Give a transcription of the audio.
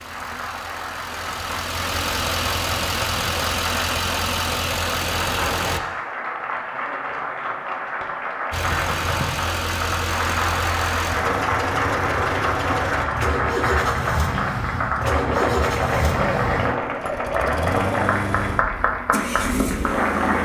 (no speech)